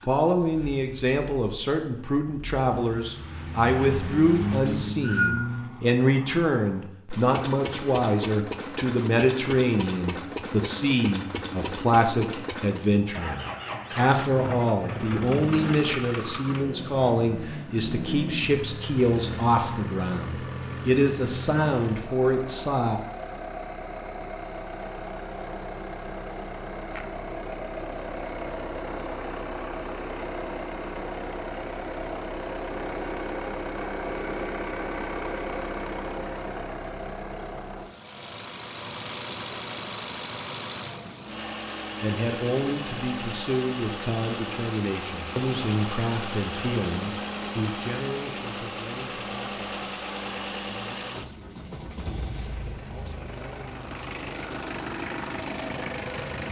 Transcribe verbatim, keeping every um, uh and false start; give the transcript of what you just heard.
Following the example of certain prudent travelers, I withdrew unseen, and returned, not much wiser, to the Mediterranean, the sea of classic adventure. After all, the only mission of a seaman's calling is to keep ships' keels off the ground. It is a sound for its size. And had only to be pursued with calm determination. Those in craft and feeling, whose generations have learned to